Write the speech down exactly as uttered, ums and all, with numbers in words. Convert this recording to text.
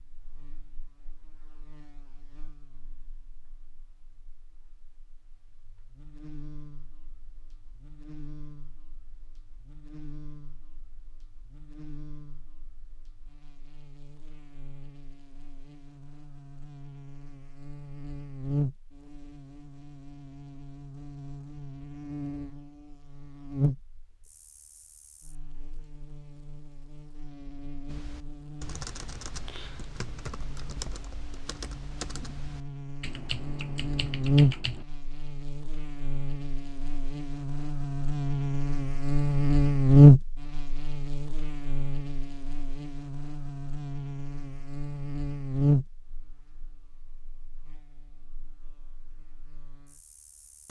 (no speech)